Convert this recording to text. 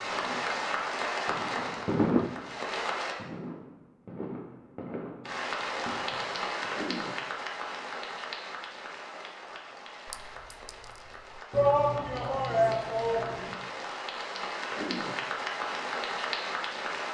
(no speech)